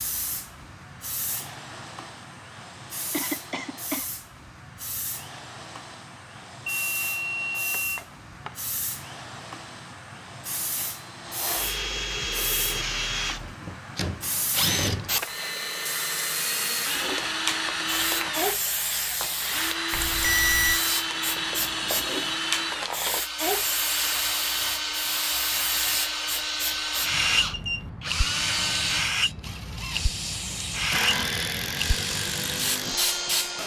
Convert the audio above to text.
(no speech)